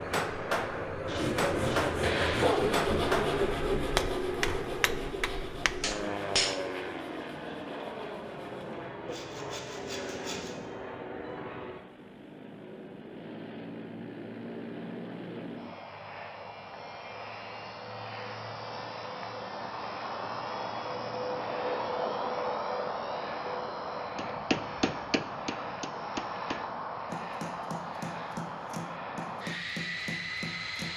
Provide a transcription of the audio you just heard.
(no speech)